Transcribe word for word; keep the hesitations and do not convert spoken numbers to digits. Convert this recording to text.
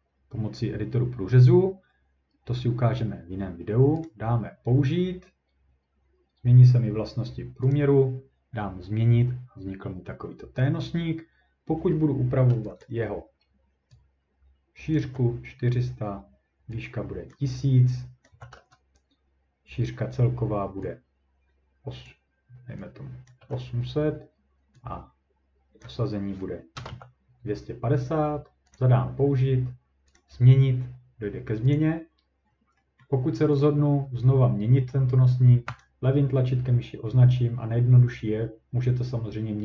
pomocí editoru průřezu. To si ukážeme v jiném videu. Dáme použít. Změní se mi vlastnosti průměru. Dám změnit a vznikl mi takovýto ténosník. Pokud budu upravovat jeho šířku čtyři sta, výška bude tisíc, šířka celková bude dejme tomu osm set a osazení bude dvě stě padesát. Zadám použít, změnit, dojde ke změně. Pokud se rozhodnu znova měnit tento nosník, levým tlačítkem myši označím a nejjednodušší je, můžete samozřejmě měnit